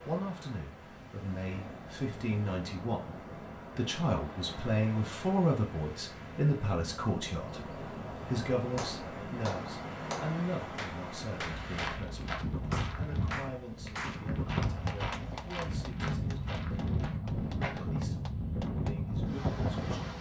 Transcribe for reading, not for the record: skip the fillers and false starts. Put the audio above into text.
One afternoon of May 1591, the child was playing with 4 other boys in the palace courtyard, his governess, nurse, and another female servant being present, and requirements of the young caretaker well suited to his bent, not the least of them being his good fortune